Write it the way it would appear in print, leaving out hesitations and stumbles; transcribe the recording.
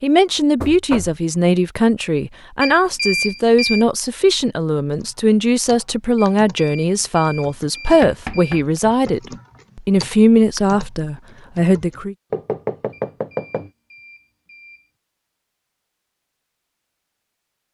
He mentioned the beauties of his native country and asked us if those were not sufficient allurements to induce us to prolong our journey as far north as Perth, where he resided. In a few minutes after, I heard the creak.